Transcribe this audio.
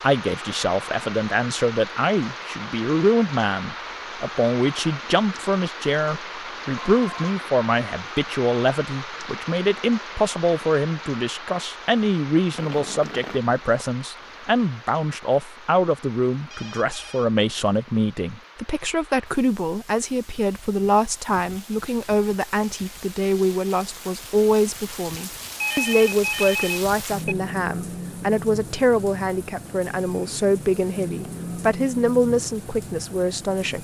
I gave the self-evident answer that I should be a ruined man, upon which he jumped from his chair, reproved me for my habitual levity, which made it impossible for him to discuss any reasonable subject in my presence, and bounced off out of the room to dress for a Masonic meeting. The picture of that Kudubul, as he appeared for the last time, looking over the ant-heap the day we were lost, was always before me. His leg was broken right up in the ham, and it was a terrible handicap for an animal so big and heavy, but his nimbleness and quickness were astonishing.